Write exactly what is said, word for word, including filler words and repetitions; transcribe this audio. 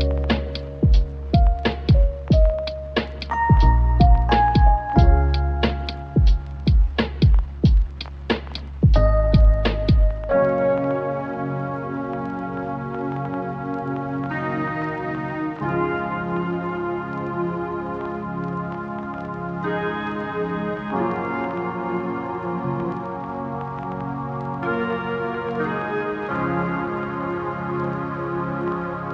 (no speech)